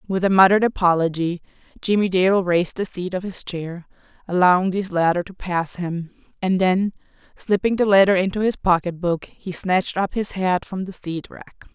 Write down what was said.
With a muttered apology, Jimmie Dale raised the seat of his chair, allowing this letter to pass him, and then, slipping the letter into his pocketbook, he snatched up his hat from the seat rack.